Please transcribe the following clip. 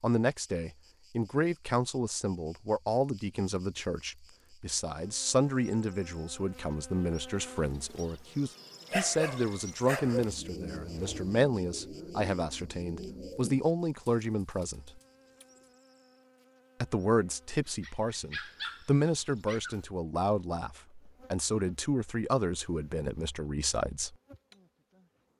On the next day, in grave council assembled were all the deacons of the church, besides sundry individuals who had come as the minister's friends or accusers. He said there was a drunken minister there, and Mr. Manlius, I have ascertained, was the only clergyman present. At the words tipsy parson, the minister burst into a loud laugh, and so did 2 or 3 others who had been at Mr. Reeside's.